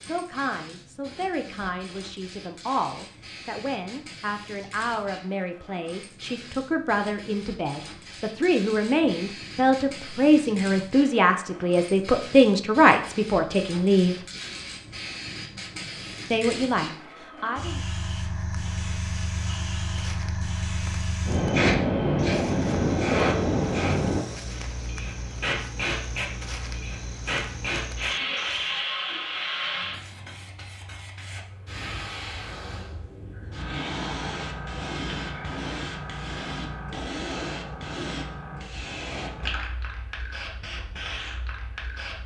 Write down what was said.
So very kind was she to them all, that when, after an hour of merry play, she took her brother into bed, the three who remained fell to praising her enthusiastically as they put things to rights before taking leave. Say what you like.